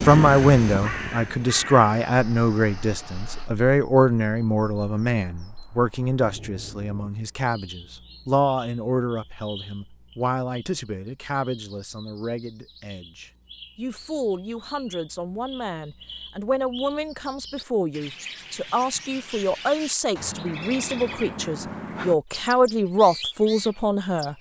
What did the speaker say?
From my window I could descry, at no great distance, a very ordinary mortal of a man, working industriously among his cabbages. Law and order upheld him, while I titubated cabbageless on the ragged edge. You fool, you hundreds on one man, and when a woman comes before you to ask you for your own sakes to be reasonable creatures, your cowardly wrath falls upon her.